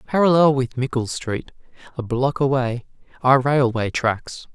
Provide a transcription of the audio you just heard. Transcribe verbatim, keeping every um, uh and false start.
Parallel with Mickle Street, a block away, are railway tracks.